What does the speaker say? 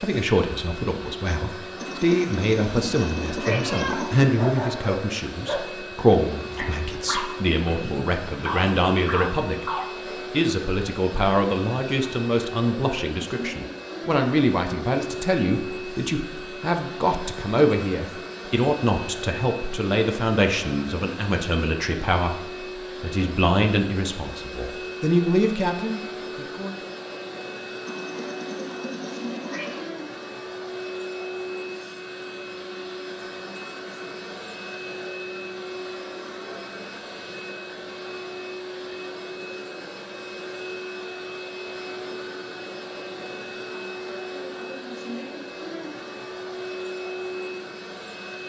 Cutting a short answer, not at all, as well, Steve made up a similar nest for himself, and removing his coat and shoes, crawled into the blankets. The immortal wreck of the Grand Army of the Republic is a political power of the largest and most unblushing description. What I'm really writing about is to tell you that you have got to come over here. It ought not to help to lay the foundations of an amateur military power that is blind and irresponsible. Then you believe, Captain?